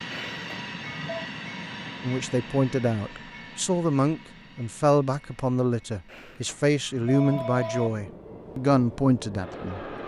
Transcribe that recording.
in which they pointed out, saw the monk and fell back upon the litter, his face illumined by joy. The gun pointed at them.